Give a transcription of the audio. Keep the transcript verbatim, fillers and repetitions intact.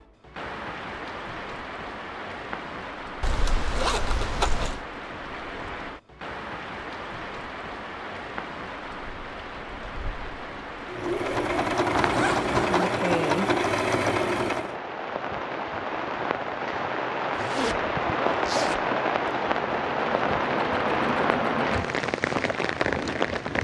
(no speech)